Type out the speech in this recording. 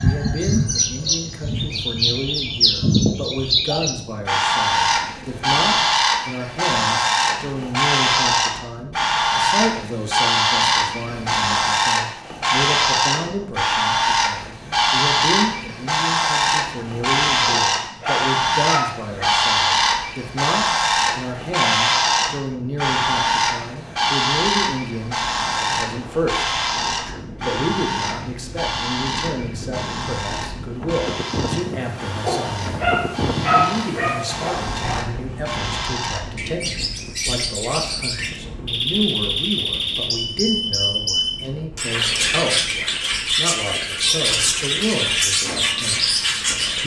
We have been an Indian country for nearly a year, but with guns by our side, if not in our hands during nearly half the time. The sight of those Southern vessels lying in the ocean made a profound impression. We have been an Indian country for nearly a year, but with guns by our side, if not in our hands during nearly half the time. We made the Indians present first, but we did not expect in return except perhaps goodwill. Soon after my son immediately responded to targeting efforts to attract attention, like the lost hunters. We knew where we were, but we didn't know where any place else was. Not like ourselves, the world was left.